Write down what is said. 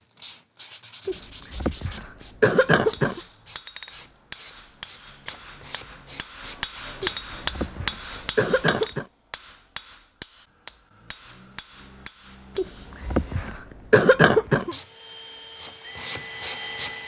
(no speech)